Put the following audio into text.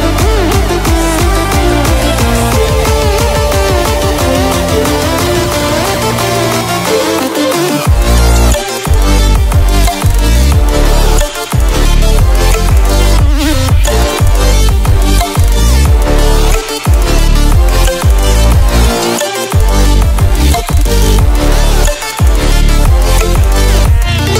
(no speech)